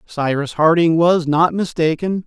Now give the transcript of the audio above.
Cyrus Harding was not mistaken.